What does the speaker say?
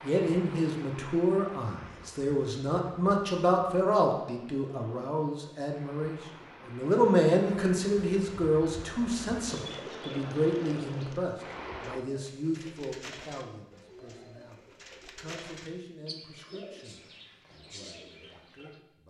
Yet in his mature eyes there was not much about Ferralti to arouse admiration. And the little man considered his girls too sensible to be greatly impressed by this youthful Italian's personality. Consultation and prescription,